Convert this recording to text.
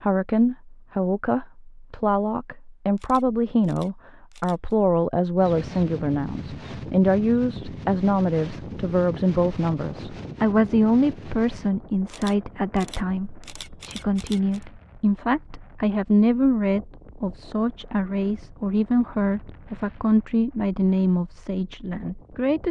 Hurricane, Hauka, Tlaloc, and probably Hino are plural as well as singular nouns, and are used as nominatives to verbs in both numbers. I was the only person in sight at that time, she continued. In fact, I have never read of such a race or even heard of a country by the name of Sageland. Great